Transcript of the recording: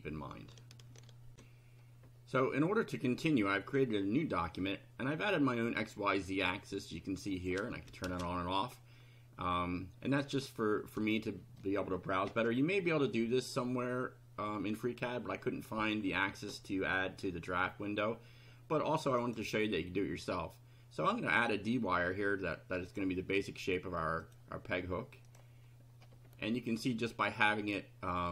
in mind. So in order to continue, I've created a new document and I've added my own XYZ axis you can see here, and I can turn it on and off. And that's just for me to be able to browse better. You may be able to do this somewhere in FreeCAD, but I couldn't find the axis to add to the draft window. But also I wanted to show you that you can do it yourself. So I'm going to add a D-wire here that is going to be the basic shape of our peg hook. And you can see just by having it